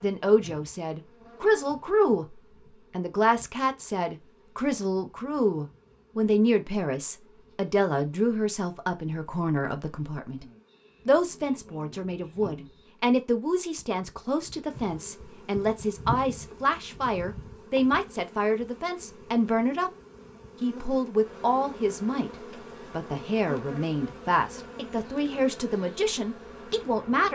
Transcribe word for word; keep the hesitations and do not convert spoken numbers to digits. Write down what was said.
Then Ojo said, "Krizzle Kroo," and the Glass Cat said, "Krizzle Kroo." When they neared Paris, Adela drew herself up in her corner of the compartment. "Those fence boards are made of wood, and if the Woozy stands close to the fence and lets his eyes flash fire, they might set fire to the fence and burn it up." He pulled with all his might, but the hair remained fast. "Take the three hairs to the magician, it won't matter.